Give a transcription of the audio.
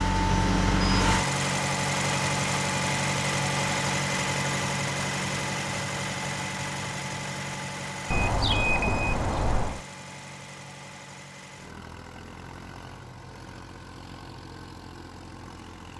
(no speech)